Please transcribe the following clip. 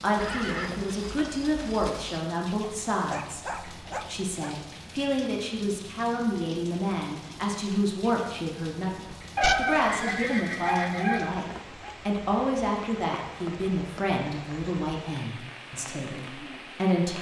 I fear there was a good deal of work shown on both sides, she said, feeling that she was calumniating the man as to whose work she had heard nothing. The grass had given the fire new life, and always after that he had been the friend of the little white hen, Miss Tabor.